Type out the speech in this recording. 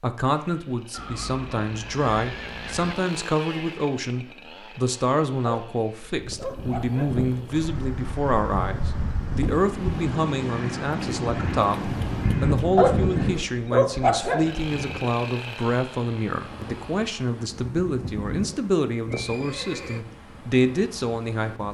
A continent would be sometimes dry, sometimes covered with ocean. The stars we'll now call fixed would be moving visibly before our eyes. The Earth would be humming on its axis like a top, and the whole of human history might seem as fleeting as a cloud of breath on a mirror. The question of the stability or instability of the solar system, they did so on the hypothesis